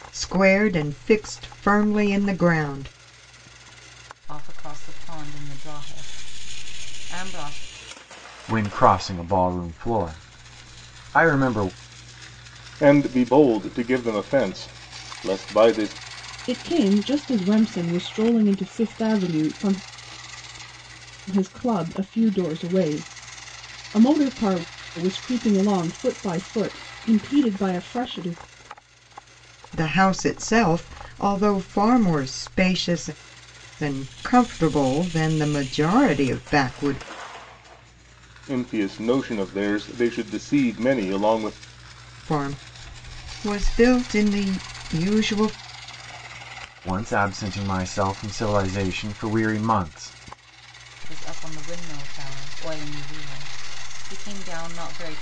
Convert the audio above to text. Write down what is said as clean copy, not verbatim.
squared and fixed firmly in the ground. Off across the pond in the drawhead. Ambrose. When crossing a ballroom floor. I remember. And be bold to give them offense, lest by this. It came just as Remsen was strolling into Fifth Avenue from his club a few doors away. A motor car was creeping along foot by foot, impeded by a freshet. The house itself, although far more spacious and comfortable than the majority of backwood. Impious notion of theirs they should deceive many along with farm, was built in the usual. Once absenting myself from civilization for weary months. Was up on the windmill tower, oiling the wheel. He came down not very